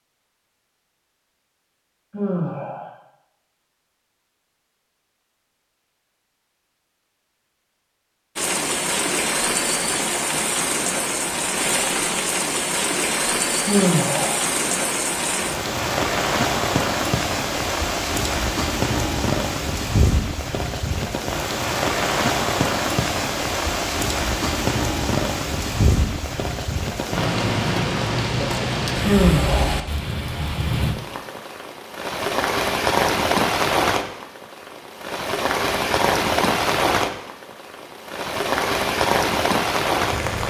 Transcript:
(no speech)